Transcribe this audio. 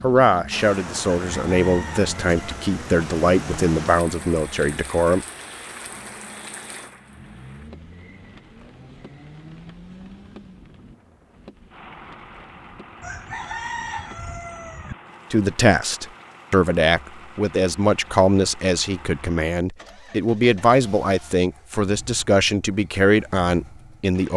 "Hurrah!" shouted the soldiers, unable this time to keep their delight within the bounds of military decorum. "To the test," Servadac, with as much calmness as he could command. "It will be advisable, I think, for this discussion to be carried on in the